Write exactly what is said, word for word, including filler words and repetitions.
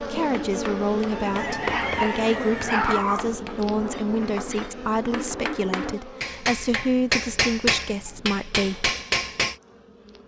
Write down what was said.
Carriages were rolling about, and gay groups on piazzas, lawns and window seats idly speculated as to who the distinguished guests might be.